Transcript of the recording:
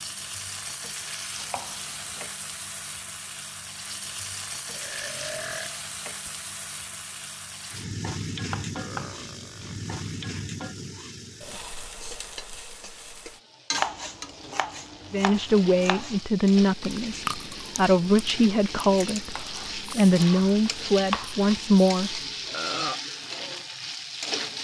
Vanished away into the nothingness out of which he had called it, and the gnome fled once more